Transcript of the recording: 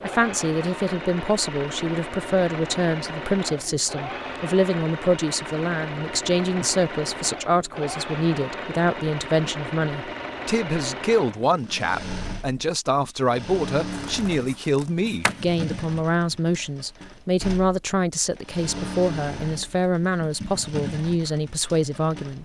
I fancy that if it had been possible, she would have preferred a return to the primitive system of living on the produce of the land and exchanging the surplus for such articles as were needed without the intervention of money. Tib has killed one chap, and just after I bought her, she nearly killed me. Gained upon Morin's motions, made him rather try to set the case before her in as fair a manner as possible than use any persuasive argument.